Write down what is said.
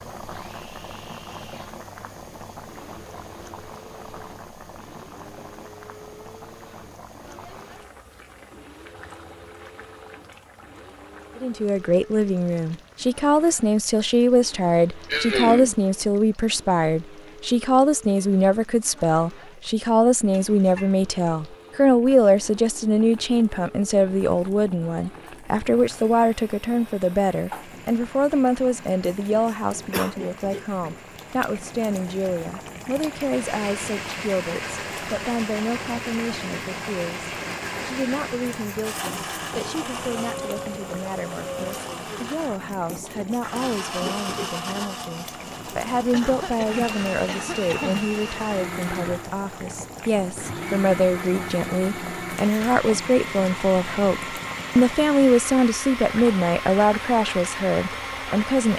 Into her great living room. She called us names till she was tired. She called us names till we perspired. She called us names we never could spell. She called us names we never may tell. Colonel Wheeler suggested a new chain pump instead of the old wooden one, after which the water took a turn for the better, and before the month was ended the yellow house began to look like home, notwithstanding Julia. Mother Carey's eyes searched Gilbert's, but found there no confirmation of her fears. She did not believe him guilty, but she preferred not to look into the matter more closely. The yellow house had not always belonged to the Hamiltons, but had been built by a governor of the state when he retired from public office. Yes, her mother agreed gently, and her heart was grateful and full of hope. When the family was sound asleep at midnight, a loud crash was heard, and Cousin